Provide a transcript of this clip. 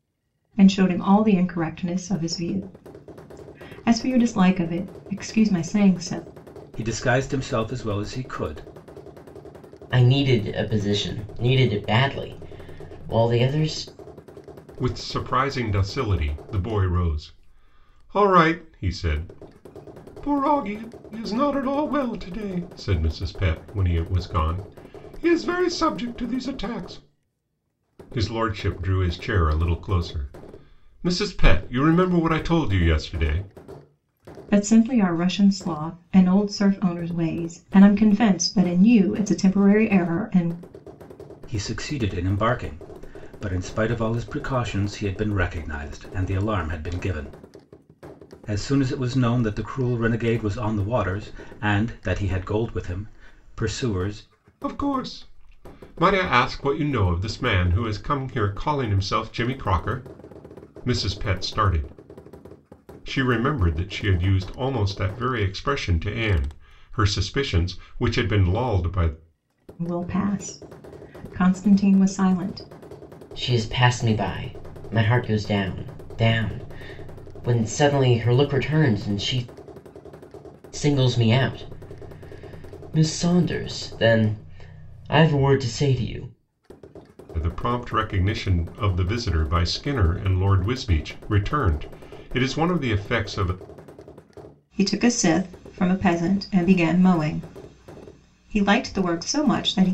and showed him all the incorrectness of his view. As for your dislike of it, excuse my saying so. He disguised himself as well as he could. I needed a position, needed it badly, while the others... With surprising docility, the boy rose. "All right," he said. "Poor Augie is not at all well today," said Mrs. Pett when he was gone. "He is very subject to these attacks." His lordship drew his chair a little closer. "Mrs. Pett, you remember what I told you yesterday?" "That's simply our Russian sloth and old serf owner's ways, and I'm convinced that in you it's a temporary error and..." He succeeded in embarking, but in spite of all his precautions he had been recognized, and the alarm had been given. As soon as it was known that the cruel renegade was on the waters, and that he had gold with him, pursuers... "Of course. Might I ask what you know of this man who has come here calling himself Jimmy Crocker?" Mrs. Pett started. She remembered that she had used almost that very expression to Anne. Her suspicions, which had been lulled by... "Will pass." Constantine was silent. "She has passed me by. My heart goes down, down, when suddenly her look returns and she singles me out. Miss Saunders, then, I have a word to say to you." The prompt recognition of the visitor by Skinner and Lord Wisbeach returned. It is one of the effects of... He took a scythe from a peasant and began mowing. He liked the work so much that he